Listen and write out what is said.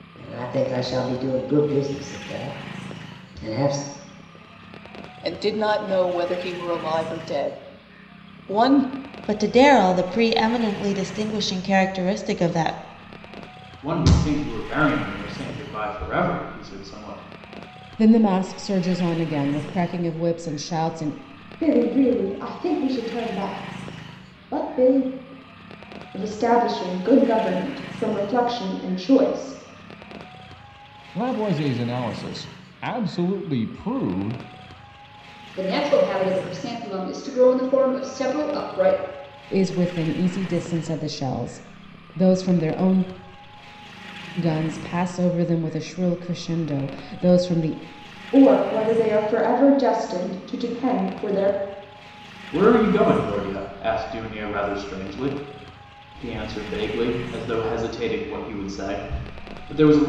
And I think I shall be doing good business at that. And have... And did not know whether he were alive or dead. But to Darrell, the preeminently distinguishing characteristic of that... One would think you were burying him or saying goodbye forever, he said somewhat. Then the mask surges on again, with cracking of whips and shouts and... Billy, really, I think we should turn back. What, Billy? Of establishing good government from reflection and choice. Lavoisier's analysis absolutely proved... The natural habit of the chrysanthemum is to grow in the form of several upright... is within easy distance of the shells. Those from their own guns pass over them with a shrill crescendo. Those from the... Or whether they are forever destined to depend for their... Where are you going, Gloria? Asked Dunia rather strangely. He answered vaguely, as though hesitating what he would say. But there was a